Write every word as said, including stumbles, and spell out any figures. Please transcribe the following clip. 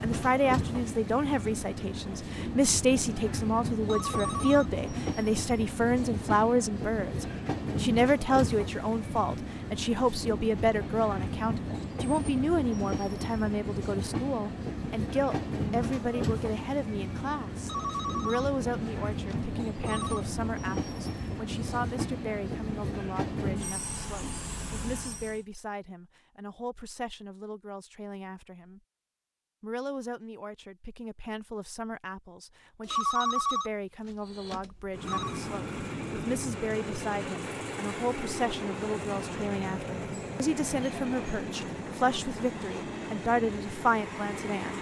And the Friday afternoons they don't have recitations, Miss Stacy takes them all to the woods for a field day, and they study ferns and flowers and birds. She never tells you it's your own fault, and she hopes you'll be a better girl on account of it. She won't be new anymore by the time I'm able to go to school. And guilt, everybody will get ahead of me in class. Marilla was out in the orchard picking a panful of summer apples when she saw Mister Barry coming over the log bridge and up the slope, with Missus Barry beside him and a whole procession of little girls trailing after him. Marilla was out in the orchard picking a panful of summer apples when she saw Mister Barry coming over the log bridge and up the slope, with Missus Barry beside him and a whole procession of little girls trailing after him. Rosie descended from her perch, flushed with victory, and darted a defiant glance at Anne.